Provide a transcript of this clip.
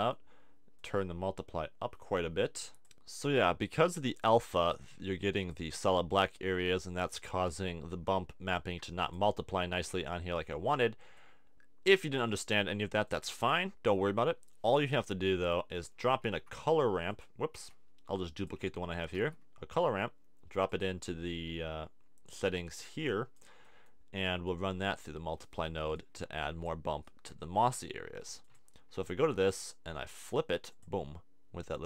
out, turn the multiply up quite a bit. So yeah, because of the alpha, you're getting the solid black areas, and that's causing the bump mapping to not multiply nicely on here like I wanted. If you didn't understand any of that, that's fine. Don't worry about it. All you have to do, though, is drop in a color ramp. Whoops. I'll just duplicate the one I have here. A color ramp. Drop it into the settings here. And we'll run that through the multiply node to add more bump to the mossy areas. So if we go to this and I flip it, boom, with that